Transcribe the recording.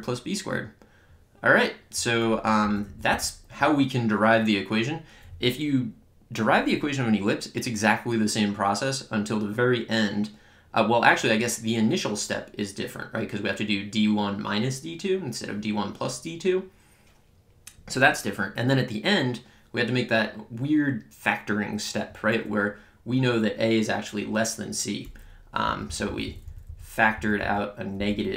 plus b squared. All right, so that's how we can derive the equation. If you derive the equation of an ellipse, it's exactly the same process until the very end. Well, actually, I guess the initial step is different, right? Because we have to do d1 minus d2 instead of d1 plus d2. So that's different. And then at the end, we had to make that weird factoring step, right? Where we know that a is actually less than c. So we factored out a negative